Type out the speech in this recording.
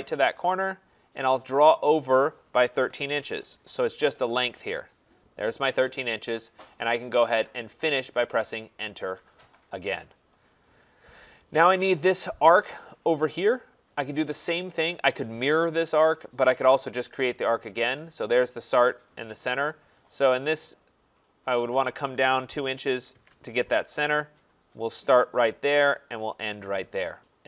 to that corner, and I'll draw over by 13 inches. So it's just the length here. There's my 13 inches, and I can go ahead and finish by pressing enter again. Now I need this arc over here. I can do the same thing. I could mirror this arc, but I could also just create the arc again. So there's the start and the center. So in this, I would want to come down 2 inches to get that center. We'll start right there, and we'll end right there.